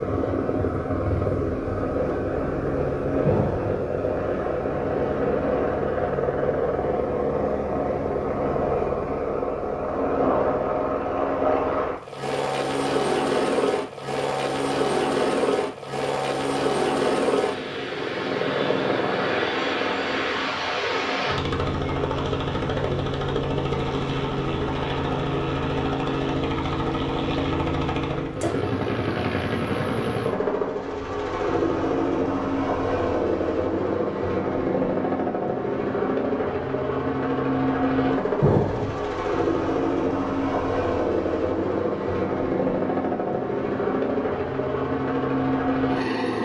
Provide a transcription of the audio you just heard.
(no speech)